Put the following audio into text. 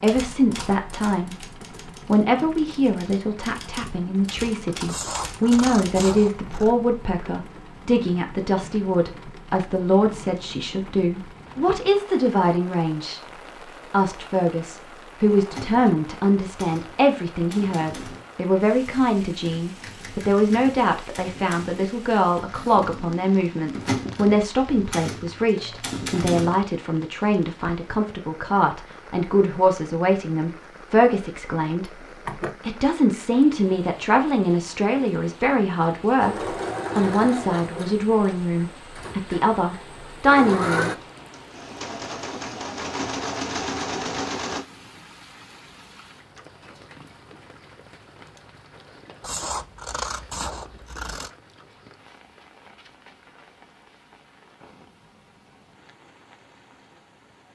Ever since that time, whenever we hear a little tap-tapping in the tree city, we know that it is the poor woodpecker digging at the dusty wood, as the Lord said she should do. "What is the Dividing Range?" asked Fergus, who was determined to understand everything he heard. They were very kind to Jean, but there was no doubt that they found the little girl a clog upon their movements. When their stopping place was reached, and they alighted from the train to find a comfortable cart and good horses awaiting them, Fergus exclaimed, "It doesn't seem to me that travelling in Australia is very hard work." On one side was a drawing room, at the other, dining room.